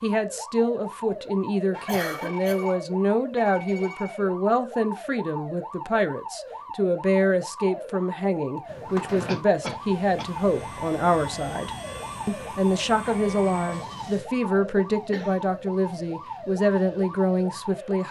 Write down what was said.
He had still a foot in either camp, and there was no doubt he would prefer wealth and freedom with the pirates to a bare escape from hanging, which was the best he had to hope on our side. And the shock of his alarm, the fever predicted by Dr. Livesey, was evidently growing swiftly